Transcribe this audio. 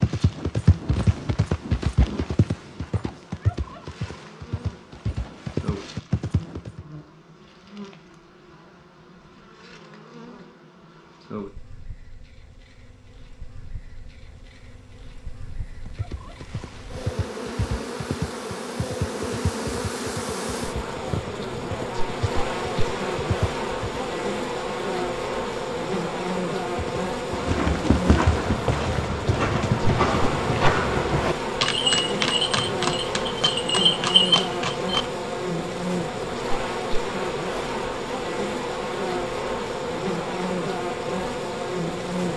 (no speech)